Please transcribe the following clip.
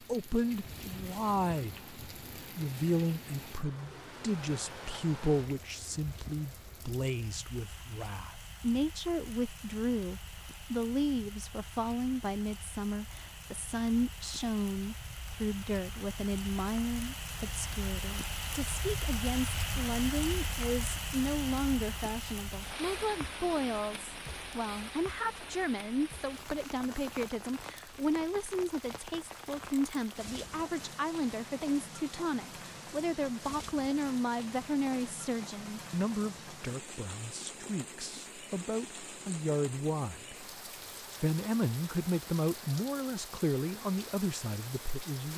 opened wide, revealing a prodigious pupil which simply blazed with wrath. Nature withdrew. The leaves were falling by midsummer. The sun shone through dirt with an admiring obscurity. To speak against London was no longer fashionable. My blood boils. Well, I'm half German, so put it down to patriotism, when I listen to the tasteful contempt of the average islander for things Teutonic, whether they're Bocklin or my veterinary surgeon. A number of dark brown streaks, about a yard wide. Van Emmen could make them out more or less clearly on the other side of the pit as